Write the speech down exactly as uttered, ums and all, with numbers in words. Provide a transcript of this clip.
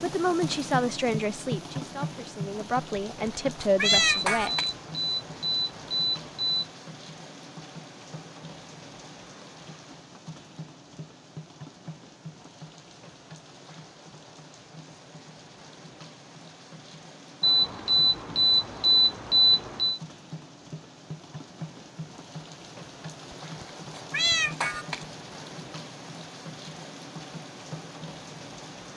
But the moment she saw the stranger asleep, she stopped her singing abruptly and tiptoed the rest of the way.